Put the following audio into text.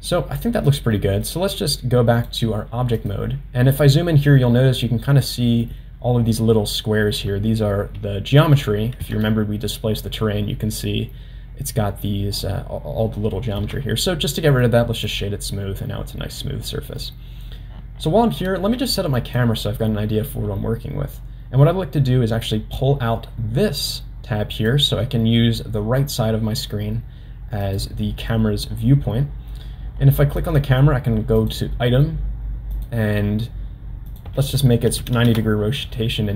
So I think that looks pretty good. So let's just go back to our object mode. And if I zoom in here, you'll notice you can kind of see all of these little squares here. These are the geometry. If you remember, we displaced the terrain. You can see it's got these, all the little geometry here. So just to get rid of that, let's just shade it smooth, and now it's a nice smooth surface. So while I'm here, let me just set up my camera so I've got an idea for what I'm working with. And what I'd like to do is actually pull out this tab here so I can use the right side of my screen as the camera's viewpoint. And if I click on the camera, I can go to Item, and let's just make its 90-degree rotation